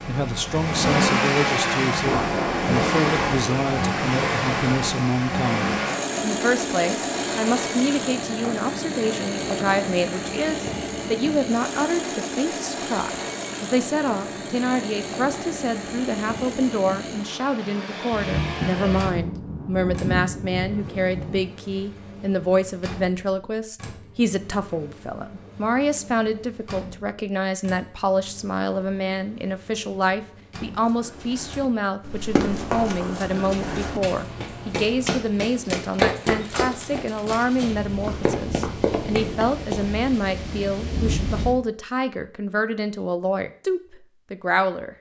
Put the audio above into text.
He had a strong sense of religious duty and a fervent desire to promote the happiness of mankind. In the first place, I must communicate to you an observation which I have made, which is, that you have not uttered the faintest cry." As they set off, Thénardier thrust his head through the half opened door, and shouted into the corridor. "Never mind," murmured the masked man who carried the big key, in the voice of a ventriloquist. "He's a tough old fellow." Marius found it difficult to recognize in that polished smile of a man in official life the almost bestial mouth which had been foaming but a moment before. He gazed with amazement on that fantastic and alarming metamorphosis, and he felt as a man might feel who should behold a tiger converted into a lawyer. "Stoop!" the growler